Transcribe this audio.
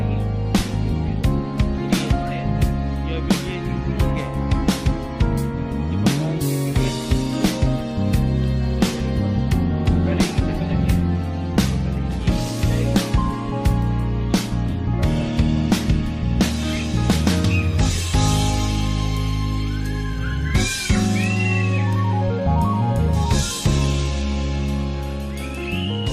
(no speech)